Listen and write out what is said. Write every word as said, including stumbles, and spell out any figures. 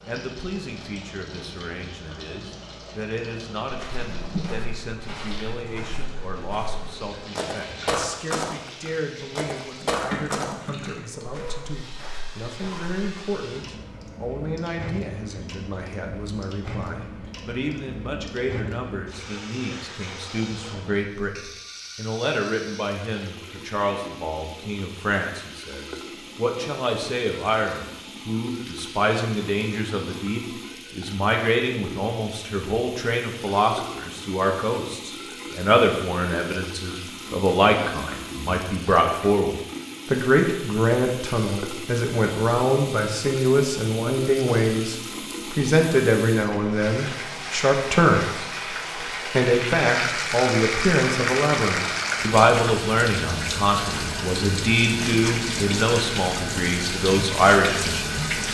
And the pleasing feature of this arrangement is that it is not attended with any sense of humiliation or loss of self-respect. I scarcely dared believe what the braggart hunter was about to do. Nothing very important, only an idea has entered my head, was my reply. But even in much greater numbers than these came students from Great Britain. In a letter written by him to Charles the Bald, King of France, he says, "What shall I say of Ireland, who, despising the dangers of the deep, is migrating with almost her whole train of philosophers to our coasts, and other foreign evidences of a like kind might be brought forward." The great granite tunnel, as it went round by sinuous and winding ways, presented every now and then sharp turns, and in fact all the appearance of a labyrinth. The revival of learning on the continent was indeed due in no small degree to those Irish missionaries.